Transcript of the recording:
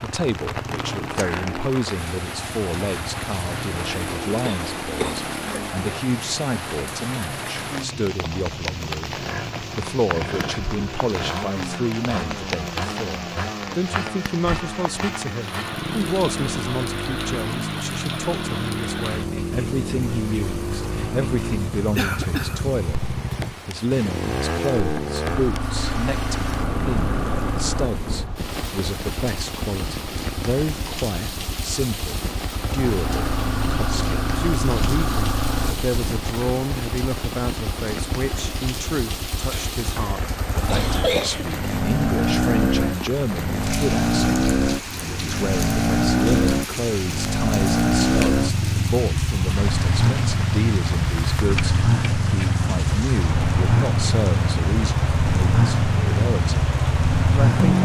The table, which looked very imposing with its 4 legs carved in the shape of lion's claws, and a huge sideboard to match, stood in the oblong room, the floor of which had been polished by 3 men the day before. Don't you think you might as well speak to him? Who was Mrs. Montacute Jones that she should talk to him in this way? Everything he used, everything belonging to his toilet, his linen, his clothes, boots, necktie, pin, studs, was of the best quality. Very quiet, simple, durable, costly. She was not weeping, but there was a drawn, heavy look about her face which, in truth, touched his heart. Actively speaking English, French and German with good accent. He was wearing the best linen, clothes, ties and studs, bought from the most expensive dealers in these goods, he quite knew would not serve as a reason for his fidelity. I think